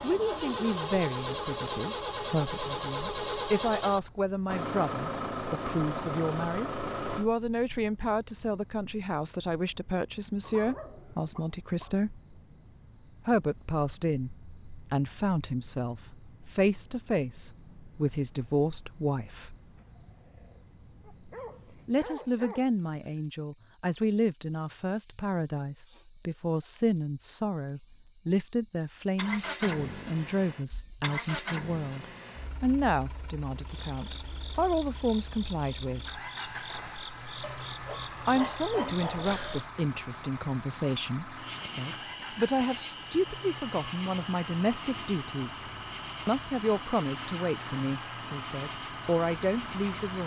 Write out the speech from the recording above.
Will you think me very inquisitive, Herbert resumed, if I ask whether my brother approves of your marriage? You are the notary empowered to sell the country house that I wish to purchase, monsieur? Asked Monte Cristo. Herbert passed in and found himself face to face with his divorced wife. Let us live again, my angel, as we lived in our first paradise, before sin and sorrow lifted their flaming swords and drove us out into the world. And now, demanded the Count, are all the forms complied with? I'm sorry to interrupt this interesting conversation, she said, but I have stupidly forgotten one of my domestic duties. Must have your promise to wait for me, he said, or I don't leave the room.